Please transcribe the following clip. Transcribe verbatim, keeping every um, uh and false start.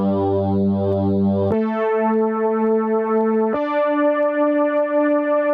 (no speech)